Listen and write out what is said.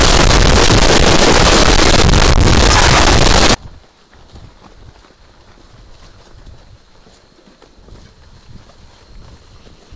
(no speech)